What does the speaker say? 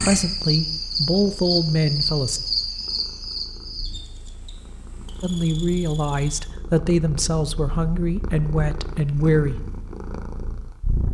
Presently, both old men fell asleep. Suddenly realized that they themselves were hungry and wet and weary.